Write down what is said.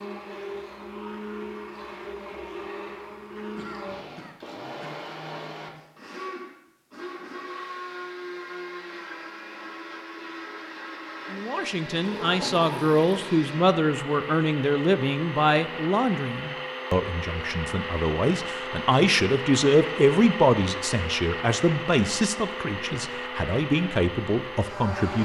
In Washington, I saw girls whose mothers were earning their living by laundering. Or injunctions than otherwise, and I should have deserved everybody's censure as the basest of creatures had I been capable of contributing